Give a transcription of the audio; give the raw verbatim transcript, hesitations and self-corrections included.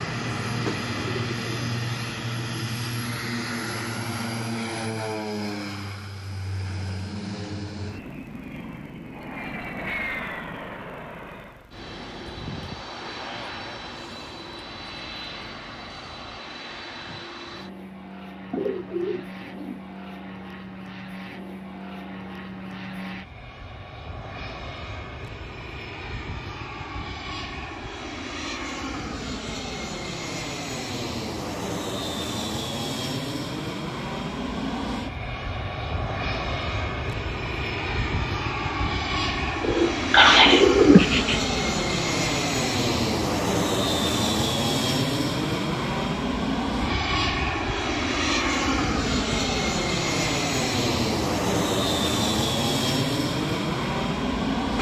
(no speech)